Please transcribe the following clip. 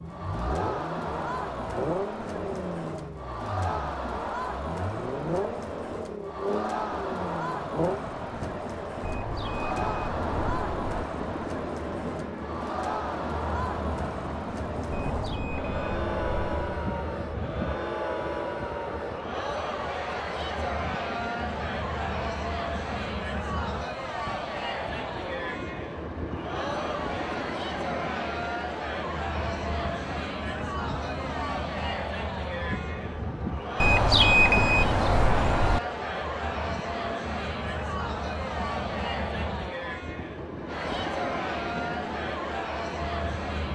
(no speech)